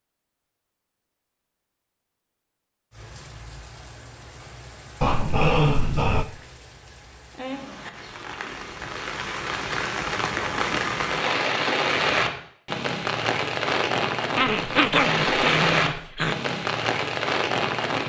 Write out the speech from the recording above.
Mm.